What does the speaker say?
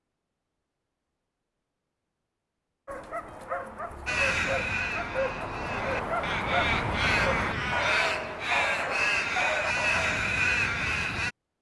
(no speech)